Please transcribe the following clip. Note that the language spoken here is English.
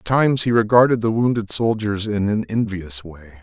times he regarded the wounded soldiers in an envious way.